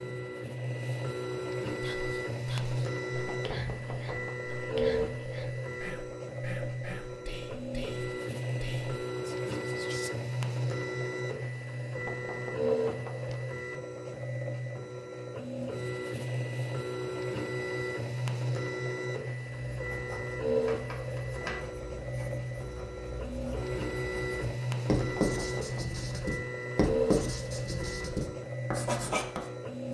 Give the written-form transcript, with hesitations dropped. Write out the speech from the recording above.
(no speech)